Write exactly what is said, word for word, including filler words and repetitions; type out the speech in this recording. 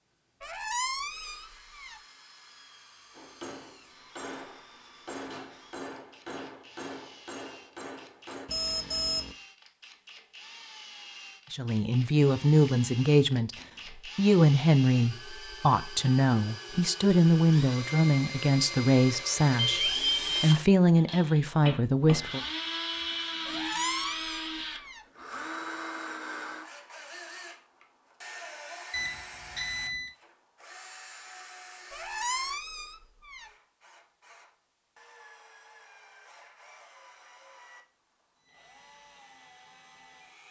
In view of Newland's engagement, you and Henry ought to know. He stood in the window drumming against the raised sash and feeling in every fibre the wistful